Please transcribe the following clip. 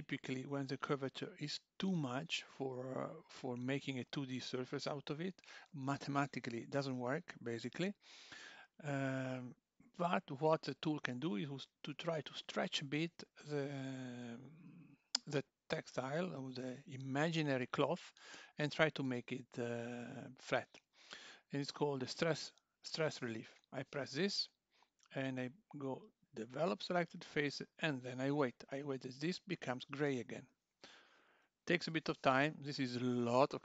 typically when the curvature is too much for making a 2D surface out of it. Mathematically, it doesn't work, basically. But what the tool can do is to try to stretch a bit the textile or the imaginary cloth and try to make it flat. And it's called the stress relief. I press this and I go develop selected face, and then I wait as this becomes gray again. Takes a bit of time. This is a lot of